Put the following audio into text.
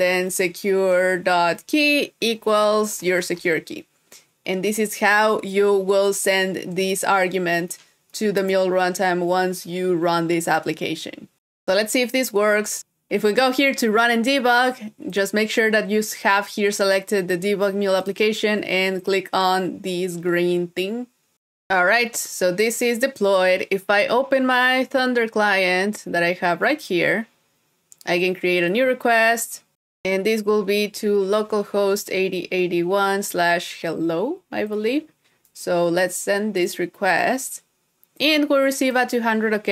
then secure.key equals your secure key. And this is how you will send this argument to the mule runtime once you run this application. So let's see if this works. If we go here to run and debug, just make sure that you have here selected the debug mule application and click on this green thing. All right, so this is deployed. If I open my Thunder client that I have right here, I can create a new request, and this will be to localhost 8081/hello, I believe. So let's send this request, and we'll receive a 200 OK.